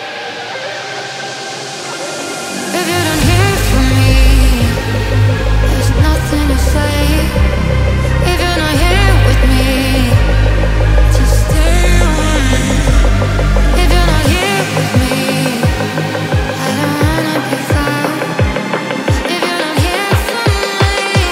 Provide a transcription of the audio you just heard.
(no speech)